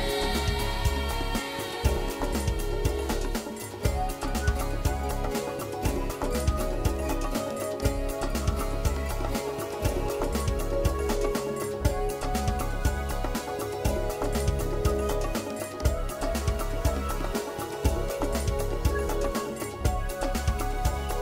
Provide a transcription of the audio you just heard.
(no speech)